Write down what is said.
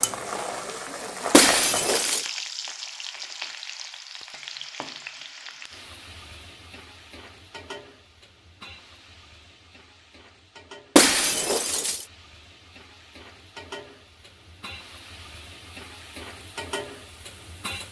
(no speech)